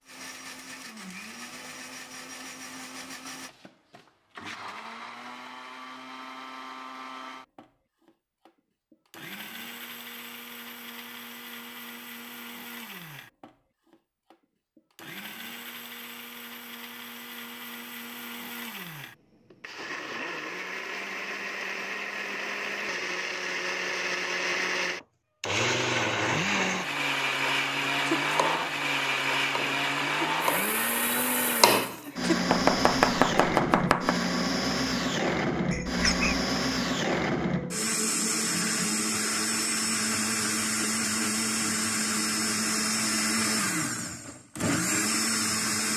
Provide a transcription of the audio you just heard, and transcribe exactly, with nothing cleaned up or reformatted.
(no speech)